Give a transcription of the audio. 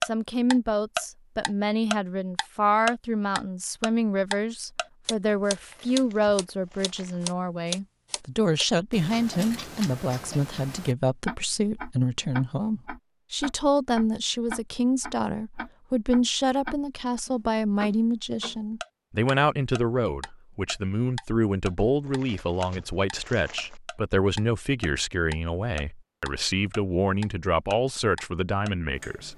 Some came in boats, but many had ridden far through mountains, swimming rivers, for there were few roads or bridges in Norway. The door shut behind him, and the blacksmith had to give up the pursuit and return home. She told them that she was a king's daughter who had been shut up in the castle by a mighty magician. They went out into the road, which the moon threw into bold relief along its white stretch, but there was no figure scurrying away. They received a warning to drop all search for the diamond makers.